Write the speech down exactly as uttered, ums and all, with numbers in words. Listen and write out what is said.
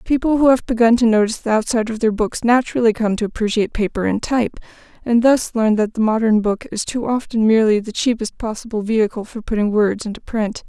People who have begun to notice the outside of their books naturally come to appreciate paper and type, and thus learn that the modern book is too often merely the cheapest possible vehicle for putting words into print.